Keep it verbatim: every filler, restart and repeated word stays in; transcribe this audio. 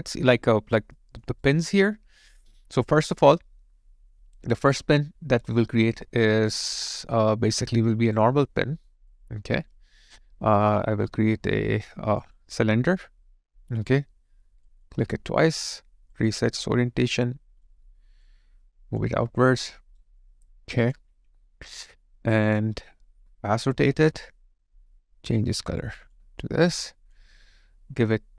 It's like a, like the pins here. So first of all, the first pin that we will create is uh, basically will be a normal pin. Okay. Uh, I will create a uh, cylinder. Okay. Click it twice. Reset its orientation. Move it outwards. Okay. And fast rotate it. Change its color to this. Give it